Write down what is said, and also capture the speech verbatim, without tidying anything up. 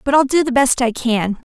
but I'll do the best I can.